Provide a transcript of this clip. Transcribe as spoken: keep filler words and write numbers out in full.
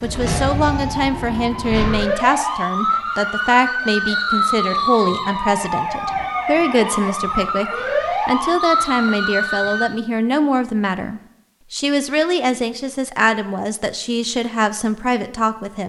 which was so long a time for him to remain taciturn that the fact may be considered wholly unprecedented. Very good, said Mister Pickwick. Until that time, my dear fellow, let me hear no more of the matter. She was really as anxious as Adam was that she should have some private talk with him.